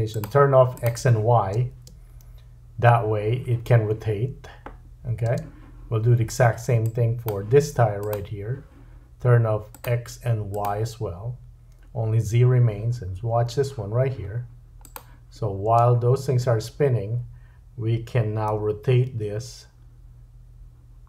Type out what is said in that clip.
So turn off X and Y. That way it can rotate. Okay, we'll do the exact same thing for this tire right here. Turn off X and Y as well. Only Z remains, and watch this one right here. So while those things are spinning, we can now rotate this